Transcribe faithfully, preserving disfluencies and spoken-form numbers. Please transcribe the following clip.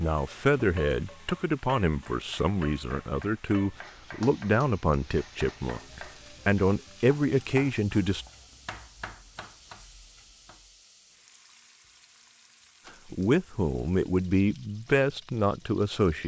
Now Featherhead took it upon him for some reason or other to look down upon Tip Chipmunk, and on every occasion to dis- with whom it would be best not to associate.